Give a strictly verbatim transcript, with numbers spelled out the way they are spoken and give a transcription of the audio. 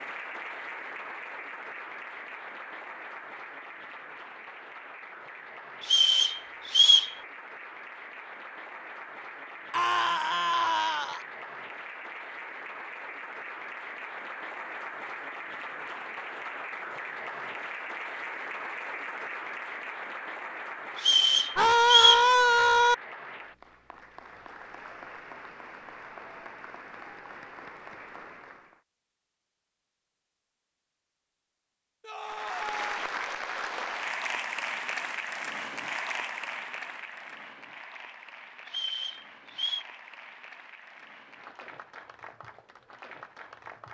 Shh, shh. Ah! Shh. Ah! Shh, shh.